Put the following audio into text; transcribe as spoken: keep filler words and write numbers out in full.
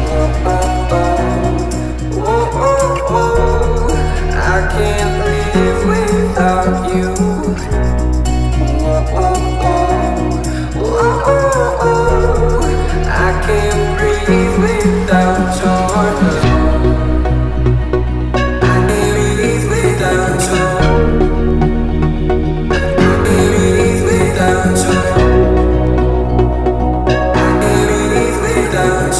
(no speech)